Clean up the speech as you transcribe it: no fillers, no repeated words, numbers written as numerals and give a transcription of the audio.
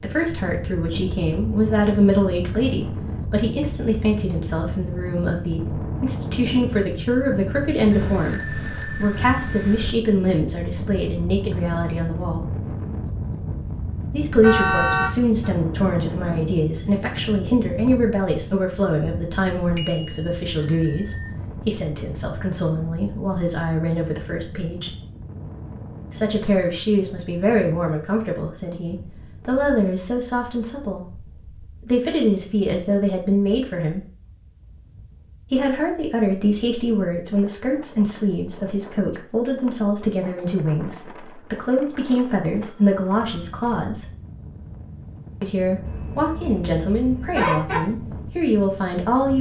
The first heart through which he came was that of a middle-aged lady, but he instantly fancied himself in the room of the Institution for the Cure of the Crooked and Deformed, where casts of misshapen limbs are displayed in naked reality on the wall. These police reports will soon stem the torrent of my ideas and effectually hinder any rebellious overflowing of the time-worn banks of official duties, he said to himself consolingly, while his eye ran over the first page. Such a pair of shoes must be very warm and comfortable, said he. The leather is so soft and supple. They fitted his feet as though they had been made for him. He had hardly uttered these hasty words when the skirts and sleeves of his coat folded themselves together into wings, the clothes became feathers, and the galoshes claws. Here, walk in, gentlemen, pray walk in. Here you will find all you